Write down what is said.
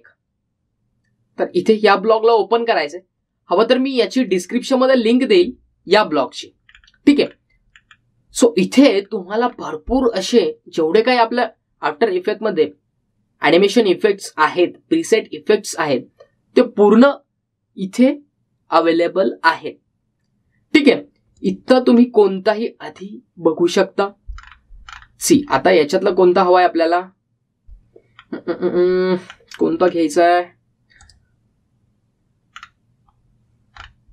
तर इथे या ब्लॉगला ओपन करायचंय. हवं तर मी याची डिस्क्रिप्शनमध्ये लिंक देईल या ब्लॉगची. ठीक आहे. सो इथे तुम्हाला भरपूर असे जेवढे काही आपल्या आफ्टर इफेक्टमध्ये ॲनिमेशन इफेक्ट्स आहेत, प्रीसेट इफेक्ट्स आहेत, ते पूर्ण इथे अवेलेबल आहेत. ठीक आहे. इथं तुम्ही कोणताही आधी बघू शकता. सी आता याच्यातला कोणता हवा आहे आपल्याला, कोणता घ्यायचा आहे.